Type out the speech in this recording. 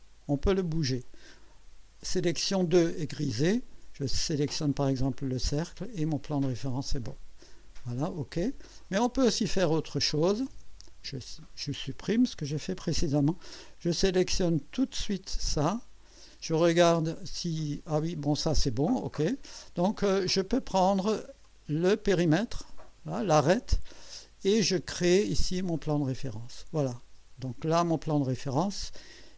on peut le bouger. Sélection 2 est grisée, je sélectionne par exemple le cercle et mon plan de référence est bon. Voilà, OK. Mais on peut aussi faire autre chose. Je supprime ce que j'ai fait précédemment. Je sélectionne tout de suite ça. Je regarde si... Ah oui, bon, ça c'est bon, OK. Donc je peux prendre le périmètre, l'arête, et je crée ici mon plan de référence. Voilà. Donc là, mon plan de référence,